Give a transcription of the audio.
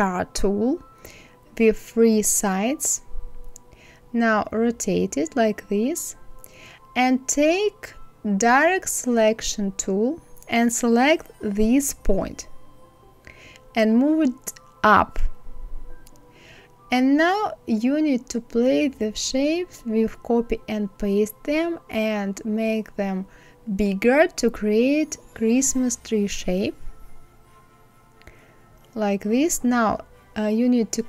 chart tool with 3 sides. Now rotate it like this and take direct selection tool and select this point and move it up. And now you need to play the shapes with copy and paste them and make them bigger to create Christmas tree shape like this. Now you need to